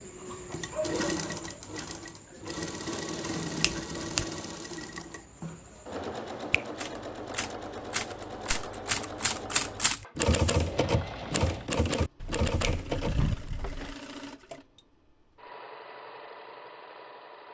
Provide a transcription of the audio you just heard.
(no speech)